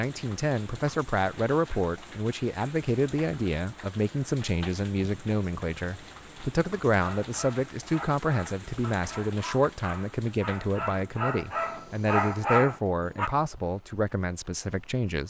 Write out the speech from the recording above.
In 1910, Professor Pratt read a report in which he advocated the idea of making some changes in music nomenclature, but took the ground that the subject is too comprehensive to be mastered in the short time that can be given to it by a committee, and that it is therefore impossible to recommend specific changes.